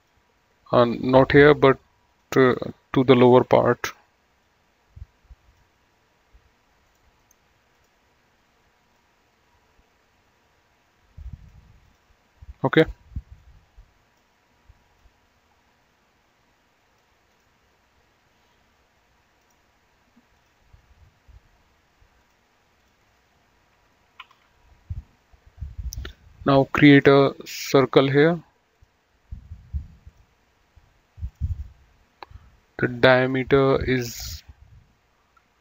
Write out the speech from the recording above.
not here, but to the lower part. Okay. Now create a circle here. The diameter is